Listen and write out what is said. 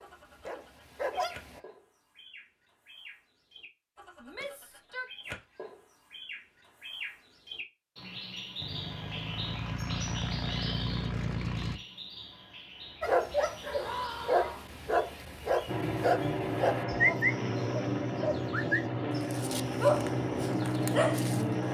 (no speech)